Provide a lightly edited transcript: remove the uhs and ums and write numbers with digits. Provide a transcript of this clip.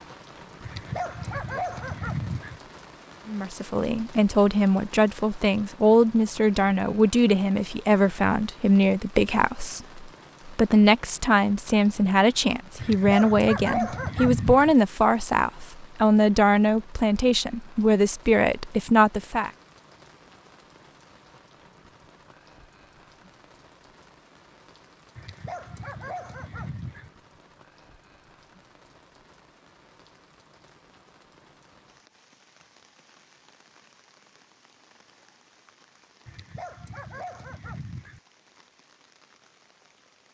mercifully, and told him what dreadful things old Mr. Darnay would do to him if he ever found him near the big house. But the next time Samson had a chance, he ran away again. He was born in the far south, on the Darnay plantation, where the spirit, if not the fact,